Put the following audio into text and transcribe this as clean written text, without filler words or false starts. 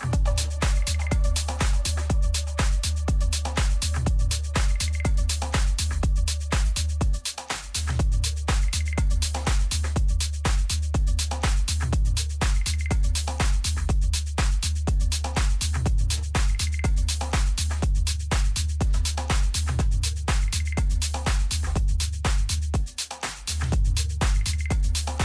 (no speech)